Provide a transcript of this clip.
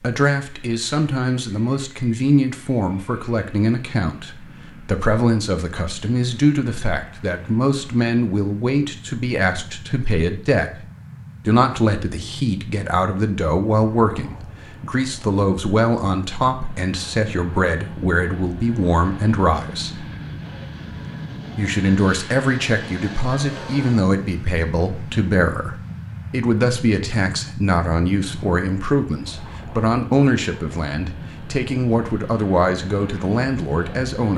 A draft is sometimes the most convenient form for collecting an account. The prevalence of the custom is due to the fact that most men will wait to be asked to pay a debt. Do not let the heat get out of the dough while working. Grease the loaves well on top and set your bread where it will be warm and rise. You should endorse every check you deposit, even though it be payable to bearer. It would thus be a tax not on use or improvements, but on ownership of land, taking what would otherwise go to the landlord as owner.